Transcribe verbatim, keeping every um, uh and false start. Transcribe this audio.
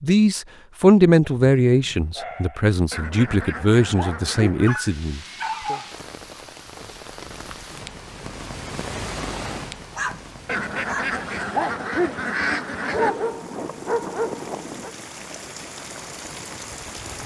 These fundamental variations, in the presence of duplicate versions of the same incident,